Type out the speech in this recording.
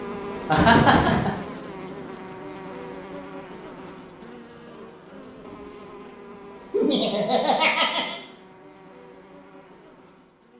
(no speech)